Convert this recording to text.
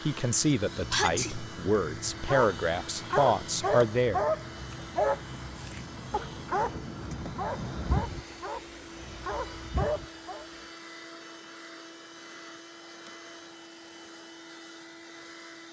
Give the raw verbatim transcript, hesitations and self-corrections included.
He can see that the type, words, paragraphs, thoughts are there.